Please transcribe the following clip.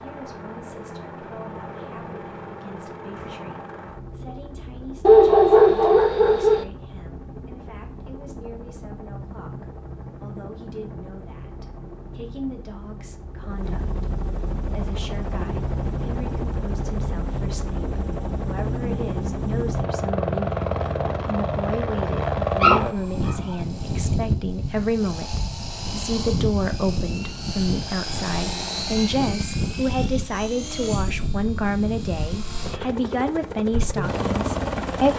He was racist to hurl that happy against a big tree, setting tiny stitches into a pretty straight hem. In fact, it was nearly 7 o'clock, although he didn't know that. Taking the dog's conduct as a sure guide, Henry composed himself for sleep. Whoever it is knows there's someone in here, and the boy waited with the broom in his hand, expecting every moment to see the door opened from the outside. And Jess, who had decided to wash 1 garment a day, had begun with Benny's stockings.